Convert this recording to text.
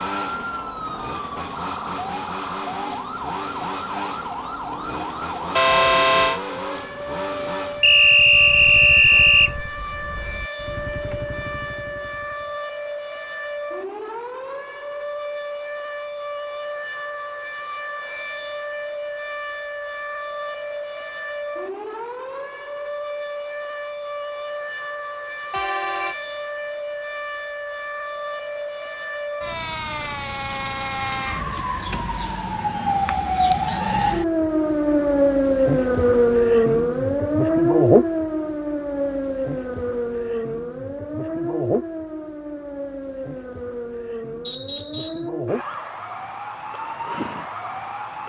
Misschien wel een hond.